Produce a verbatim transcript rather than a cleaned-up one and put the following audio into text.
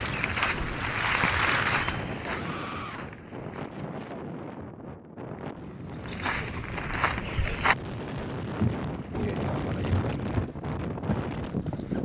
Iya, iya, apalagi